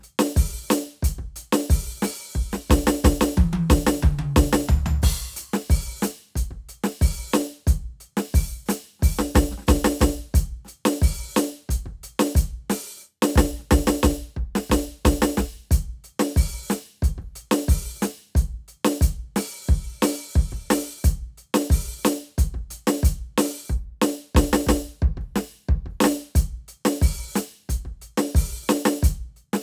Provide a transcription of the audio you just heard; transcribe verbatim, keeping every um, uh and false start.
(no speech)